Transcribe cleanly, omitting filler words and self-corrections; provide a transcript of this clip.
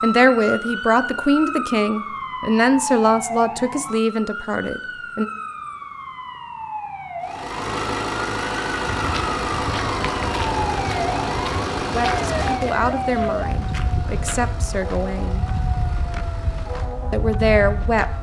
And therewith he brought the queen to the king, and then Sir Launcelot took his leave and departed. Wept his people out of their mind, except Sir Gawain. That were there wept